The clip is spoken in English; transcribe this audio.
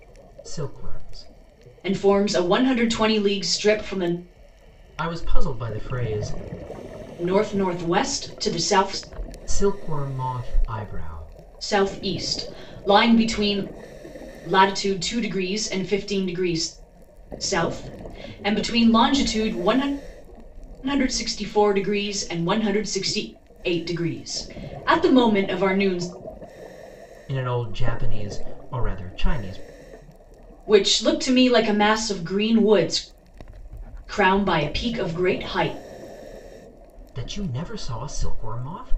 Silkworms. And forms a 120-league strip from the... I was puzzled by the phrase... north-northwest to the south... Silkworm moth eyebrow. Southeast, lying between latitude 2 degrees and 15 degrees south, and between longitude 164 degrees and 168 degrees. At the moment of our news... in an old Japanese, or rather Chinese... which looked to me like a mass of green woods, crowned by a peak of great height. That you never saw a silkworm moth?